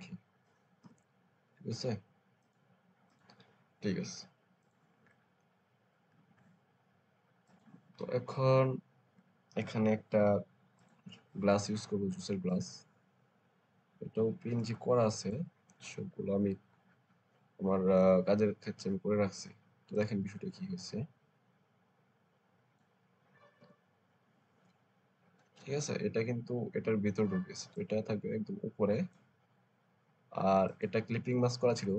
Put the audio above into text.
오케이. 되겠어요? ঠিক আছে তো এখন এখানে একটা গ্লাস ইউজ করব জুসের গ্লাস এটাও পিএনজি করা আছে সবগুলো আমি আমার কাজের ক্ষেত্রে আমি করে রাখছি তো দেখেন বিষয়টা কি হয়েছে ঠিক আছে এটা কিন্তু এটার ভিতর ঢুকেছে তো এটা থাকবে একদম উপরে আর এটা ক্লিপিং মাস্ক করা ছিল